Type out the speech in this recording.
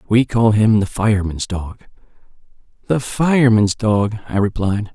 We call him the fireman's dog." "The fireman's dog," I replied.